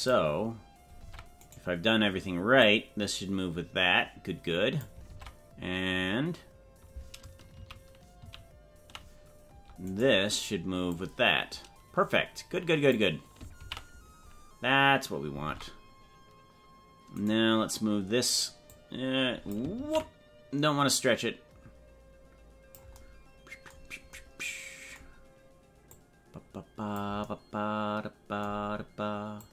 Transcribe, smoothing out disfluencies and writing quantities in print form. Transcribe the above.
So, if I've done everything right, this should move with that. Good, good. And this should move with that. Perfect. Good, good, good, good. That's what we want. Now let's move this. Whoop. Don't want to stretch it.